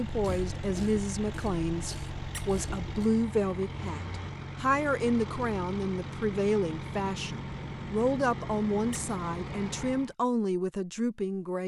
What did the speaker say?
Poised as Mrs. McLean's was a blue velvet hat, higher in the crown than the prevailing fashion, rolled up on one side and trimmed only with a drooping gray